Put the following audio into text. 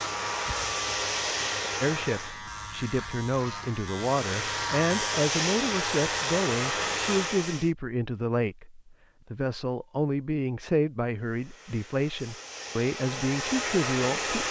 Airship. She dipped her nose into the water, and as the motor was set going, she was driven deeper into the lake, the vessel only being saved by hurried deflation, as being too trivial to